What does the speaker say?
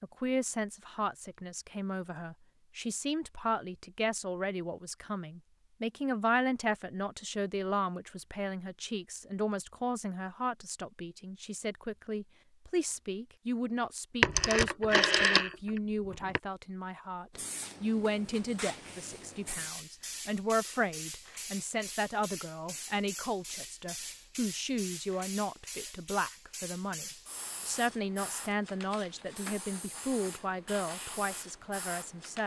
A queer sense of heartsickness came over her. She seemed partly to guess already what was coming. Making a violent effort not to show the alarm which was paling her cheeks and almost causing her heart to stop beating, she said quickly, "Please speak. You would not speak those words to me if you knew what I felt in my heart. You went into debt for £60 and were afraid and sent that other girl, Annie Colchester, whose shoes you are not fit to black, for the money." Certainly not stand the knowledge that he had been befooled by a girl twice as clever as himself.